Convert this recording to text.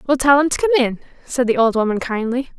"Well, tell him to come in," said the old woman kindly.